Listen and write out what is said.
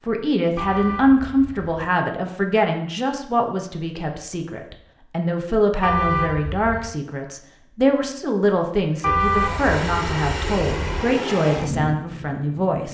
For Edith had an uncomfortable habit of forgetting just what was to be kept secret, and though Philip had no very dark secrets, there were still little things that he preferred not to have told. Great joy at the sound of a friendly voice.